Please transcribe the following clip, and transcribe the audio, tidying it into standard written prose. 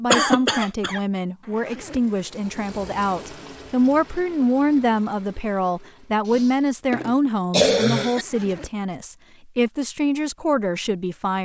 by some frantic women were extinguished and trampled out. The more prudent warned them of the peril that would menace their own homes and the whole city of Tanis if the strangers' quarter should be fired.